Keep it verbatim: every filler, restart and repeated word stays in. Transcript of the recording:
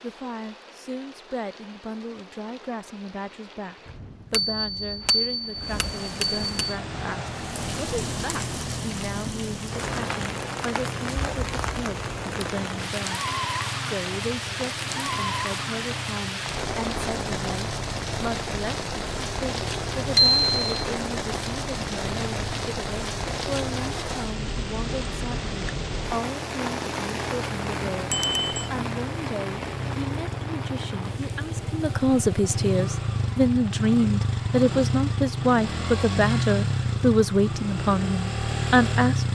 The fire soon spread in the bundle of dry grass on the badger's back. The badger, hearing the crackle of the burning grass, asked, "What is that?" He now knew he was happy by the smell of the smoke of the burning grass. So they stretched him and fed her with hand, and said to her, "Much less did she think that the badger would bring her deceiving her and get away." For a long time he wandered sadly all through the beautiful underworld, and one day he met a magician who asked him the cause of his tears. Then he dreamed that it was not his wife but the badger who was waiting upon him, and asked